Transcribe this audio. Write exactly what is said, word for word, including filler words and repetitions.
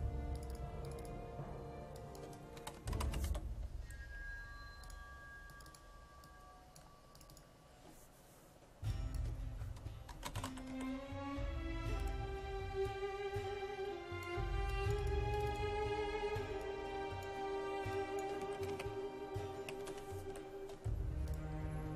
(no speech)